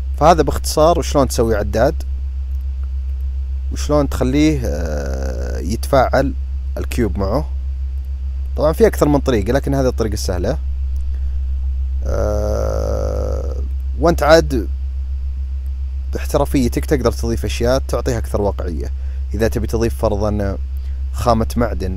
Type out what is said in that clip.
فهذا باختصار وشلون تسوي عداد وشلون تخليه يتفاعل الكيوب معه. طبعا في اكثر من طريقة لكن هذه الطريقة السهلة. وانت عاد باحترافيتك تقدر تضيف اشياء تعطيها اكثر واقعية. اذا تبي تضيف فرضا خامة معدن